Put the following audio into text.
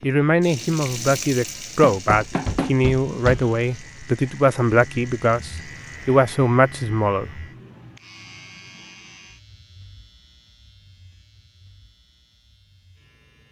He reminded him of Blackie the Crow, but he knew right away that it wasn't Blackie because he was so much smaller.